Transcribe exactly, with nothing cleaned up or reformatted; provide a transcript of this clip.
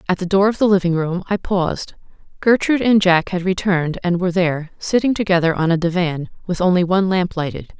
At the door of the living room, I paused. Gertrude and Jack had returned and were there, sitting together on a divan, with only one lamp lighted.